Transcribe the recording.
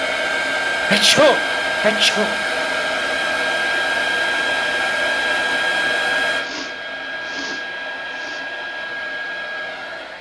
Achoo!